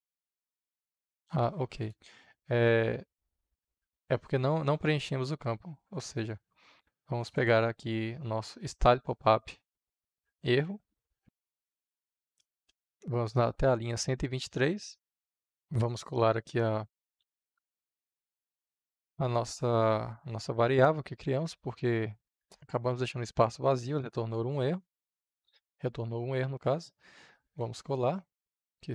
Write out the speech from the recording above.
Ah, ok. É, é porque não preenchemos o campo. Ou seja, vamos pegar aqui o nosso style pop-up erro. Vamos até a linha 123. Vamos colar aqui a nossa variável que criamos, porque acabamos deixando espaço vazio, ele retornou um erro. Retornou um erro no caso. Vamos colar.